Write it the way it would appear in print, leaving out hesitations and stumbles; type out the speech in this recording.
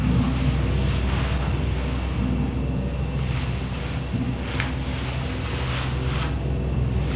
(no speech)